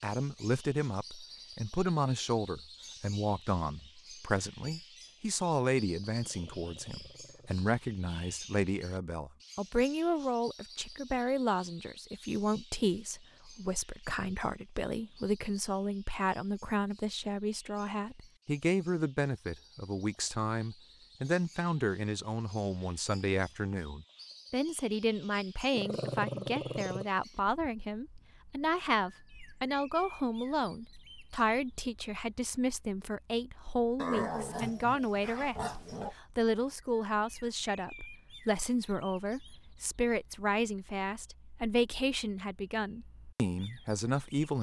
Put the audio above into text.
Adam lifted him up and put him on his shoulder and walked on. Presently, he saw a lady advancing towards him and recognized Lady Arabella. "I'll bring you a roll of chickerberry lozenges if you won't tease," whispered kind-hearted Billy, with a consoling pat on the crown of the shabby straw hat. He gave her the benefit of a week's time and then found her in his own home one Sunday afternoon. Ben said he didn't mind paying if I could get there without bothering him, and I have, and I'll go home alone. Tired teacher had dismissed him for 8 whole weeks and gone away to rest. The little schoolhouse was shut up. Lessons were over, spirits rising fast, and vacation had begun. Has enough evil